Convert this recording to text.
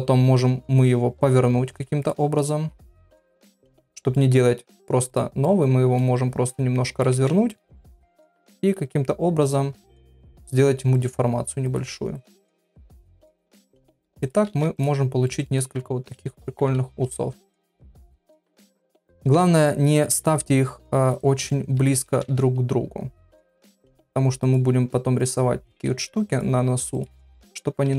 Потом можем мы его повернуть каким-то образом. Чтобы не делать просто новый, мы его можем просто немножко развернуть. И каким-то образом сделать ему деформацию небольшую. И так мы можем получить несколько вот таких прикольных усов. Главное, не ставьте их очень близко друг к другу. Потому что мы будем потом рисовать такие вот штуки на носу, чтобы они